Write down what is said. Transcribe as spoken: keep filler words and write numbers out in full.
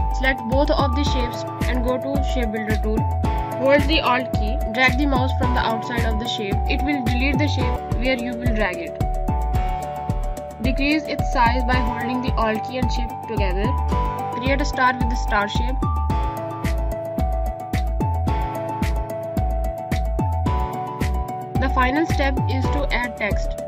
Select both of the shapes and go to Shape Builder tool. Hold the Alt key, drag the mouse from the outside of the shape. It will delete the shape where you will drag it. Decrease its size by holding the Alt key and Shift together. Create a star with the star shape. The final step is to add text.